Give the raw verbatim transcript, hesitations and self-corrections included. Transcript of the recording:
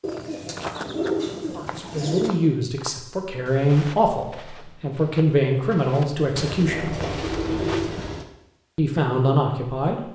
Is really used except for carrying offal and for conveying criminals to execution. He found unoccupied,